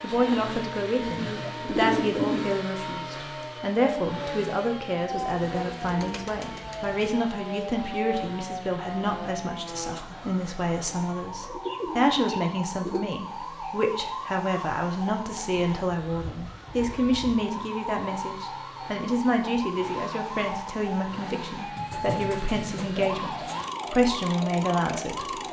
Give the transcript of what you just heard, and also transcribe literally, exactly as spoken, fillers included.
The boy had offered to go with him, but that he had altogether refused, and therefore to his other cares was added that of finding his way. By reason of her youth and purity, Missus Bill had not as much to suffer in this way as some others. Now she was making some for me, which, however, I was not to see until I wore them. He has commissioned me to give you that message, and it is my duty, Lizzie, as your friend, to tell you my conviction that he repents his engagement. Question remained unanswered.